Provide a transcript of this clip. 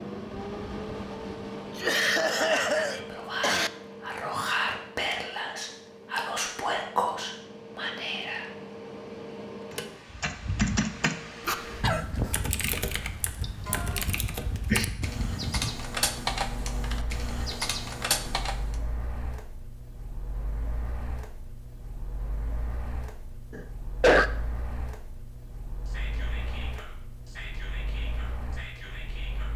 Arrojar perlas a los puercos. Manera.